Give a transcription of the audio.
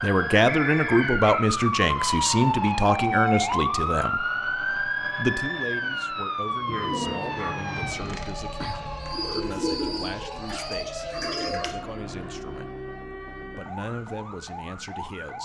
They were gathered in a group about Mr. Jenks, who seemed to be talking earnestly to them. The two ladies were over near a small building that served as a key. The message flashed through space and clicked on his instrument, but none of them was an answer to his.